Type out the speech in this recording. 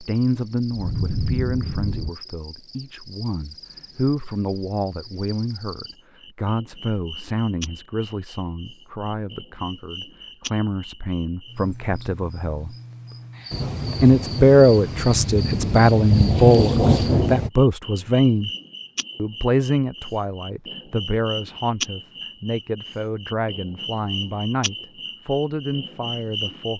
Danes of the north with fear and frenzy were filled, each one who from the wall that wailing heard God's foe sounding his grisly song, cry of the conquered, clamorous pain from captive of hell. In its barrow it trusted, its battling bulwarks, that boast was vain. Blazing at twilight, the barrows haunteth, naked foe dragon flying by night. Folded in fire the full